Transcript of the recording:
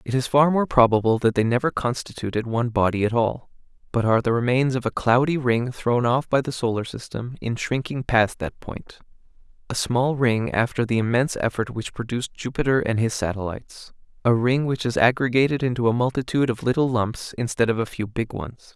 It is far more probable that they never constituted one body at all, but are the remains of a cloudy ring thrown off by the solar system in shrinking past that point. A small ring after the immense effort which produced Jupiter and his satellites. A ring which is aggregated into a multitude of little lumps instead of a few big ones.